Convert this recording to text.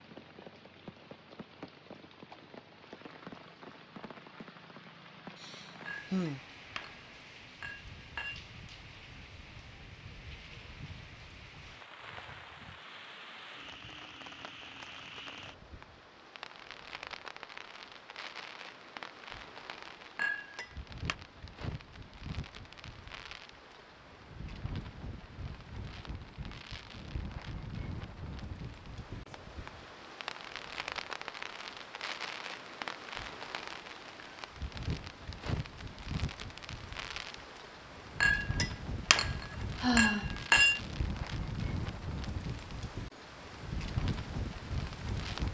(no speech)